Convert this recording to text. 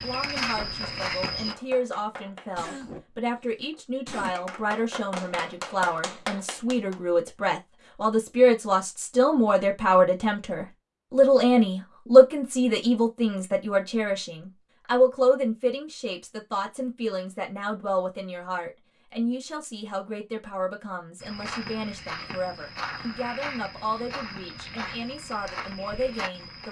Long and hard she struggled, and tears often fell. But after each new trial, brighter shone her magic flower, and sweeter grew its breath, while the spirits lost still more their power to tempt her. Little Annie, look and see the evil things that you are cherishing. I will clothe in fitting shapes the thoughts and feelings that now dwell within your heart, and you shall see how great their power becomes unless you banish them forever. Gathering up all they could reach, and Annie saw that the more they gained, the